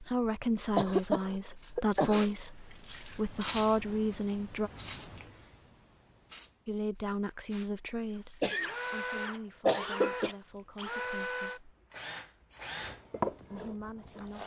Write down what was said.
How reconcile those eyes, that voice, with the hard reasoning who laid down axioms of trade, and so nearly followed them to their full consequences, and humanity not